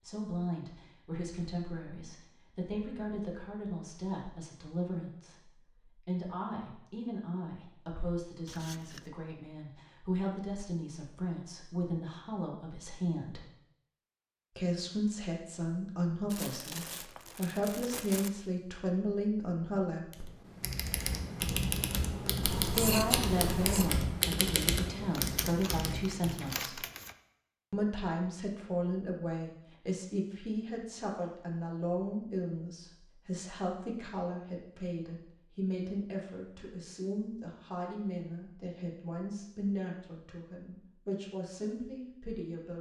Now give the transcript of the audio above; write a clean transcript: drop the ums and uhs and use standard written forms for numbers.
So blind were his contemporaries that they regarded the cardinal's death as a deliverance. And I, even I, opposed the designs of the great man who held the destinies of France within the hollow of his hand. Catherine's head sunk on her bosom, her helpless limbs lay trembling on her lap. They arrived that very morning at the gate of the town, guarded by 2 sentinels. Roman times had fallen away, as if he had suffered a long illness. His healthy color had faded. He made an effort to assume the hardy manner that had once been natural to him, which was simply pitiable.